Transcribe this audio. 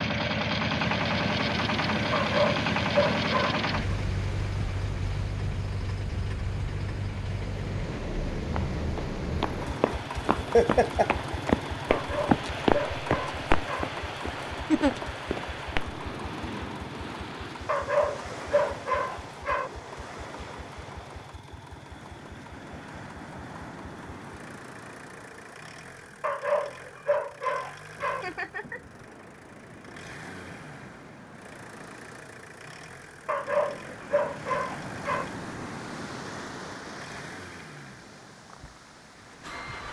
(no speech)